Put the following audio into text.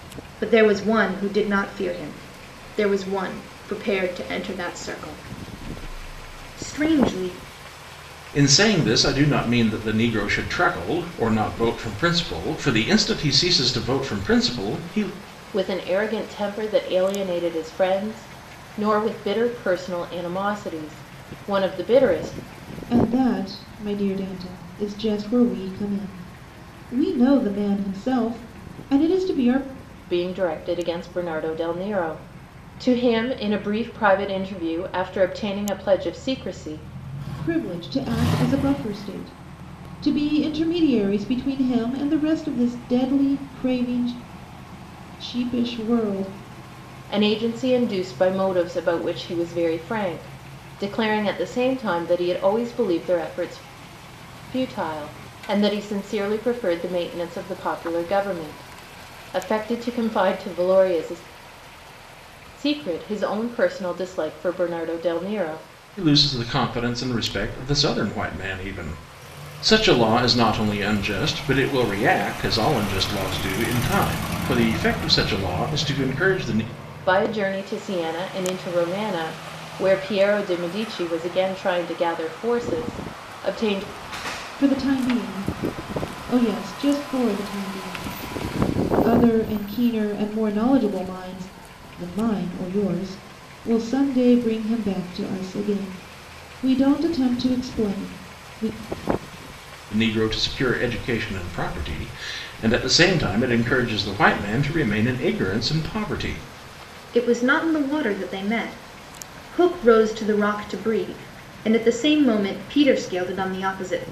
But there was one who did not fear him. There was one prepared to enter that circle. Strangely. In saying this, I do not mean that the Negro should truckle, or not vote from principle, for the instant he ceases to vote from principle, he... With an arrogant temper that alienated his friends, nor with bitter personal animosities, one of the bitterest. And that, my dear Danton, is just where we come in. We know the man himself, and it is to be our... being directed against Bernardo del Nero. To him, in a brief private interview, after obtaining a pledge of secrecy, privilege to act as a buffer state, to be intermediaries between him and the rest of this deadly, craving, sheepish world. An agency induced by motives about which he was very frank, declaring at the same time that he had always believed their efforts futile, and that he sincerely preferred the maintenance of the popular government. Affected to confide to Valoria's secret his own personal dislike for Bernardo del Nero. He loses the confidence and respect of the southern white man even. Such a law is not only unjust, but it will react, as all unjust laws do, in time, for the effect of such a law is to encourage the... By a journey to Siena and into Romana, where Piero de' Medici was again trying to gather forces, obtained... For the time being. Oh yes, just for the time being. Other and keener and more knowledgeable minds, than mine or yours, will someday bring him back to us again. We don't attempt to explain. The Negro to secure education and property, and at the same time it encourages the white man to remain in ignorance and poverty. It was not in the water that they met. Hook rose to the rock to breathe, and at the same moment Peter scaled it on the opposite